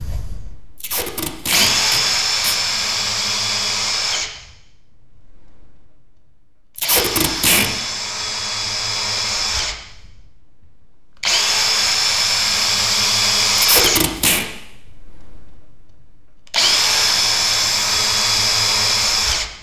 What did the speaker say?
(no speech)